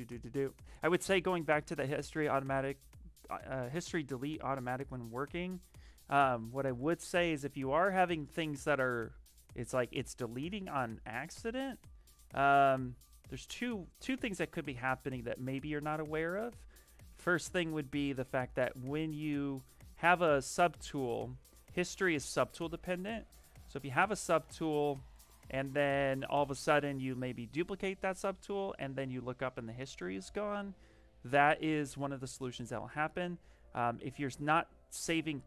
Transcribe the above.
I would say going back to the history delete automatic when working. What I would say is if you are having things that are, it's like it's deleting on accident. There's two things that could be happening that maybe you're not aware of. First thing would be the fact that when you have a subtool, history is subtool dependent. So if you have a subtool and then all of a sudden you maybe duplicate that subtool and then you look up and the history is gone, that is one of the solutions that will happen. If you're not saving